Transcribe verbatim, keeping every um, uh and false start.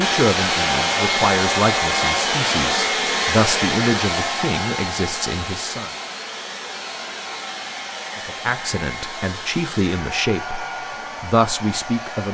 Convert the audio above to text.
nature of an image requires likeness in species. Thus the image of the king exists in his son, accident, and chiefly in the shape. Thus we speak of a